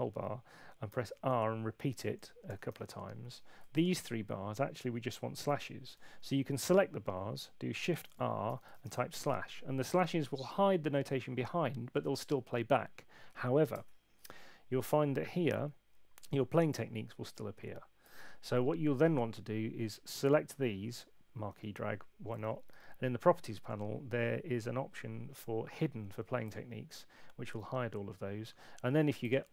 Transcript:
bar and press R and repeat it a couple of times, these 3 bars, actually we just want slashes. So you can select the bars, do Shift R and type slash, and the slashes will hide the notation behind, but they'll still play back. However, you'll find that here your playing techniques will still appear. So what you'll then want to do is select these, marquee drag, why not, and in the properties panel there is an option for hidden for playing techniques, which will hide all of those, and then if you get